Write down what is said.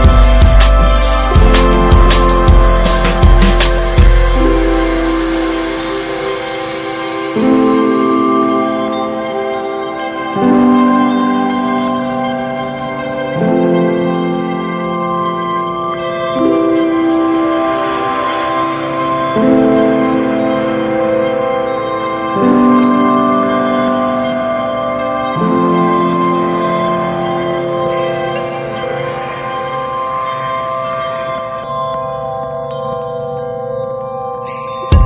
(no speech)